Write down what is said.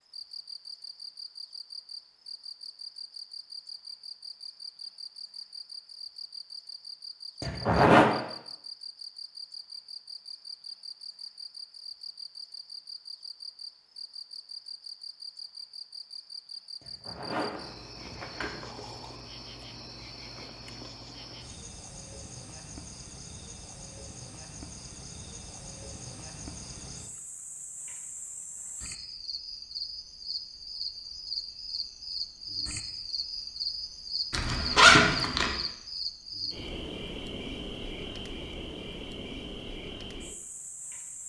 (no speech)